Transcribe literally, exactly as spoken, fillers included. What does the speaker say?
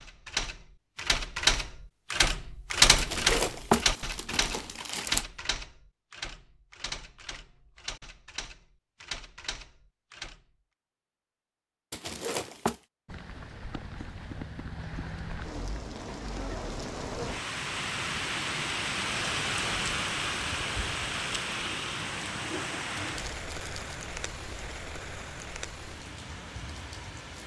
(no speech)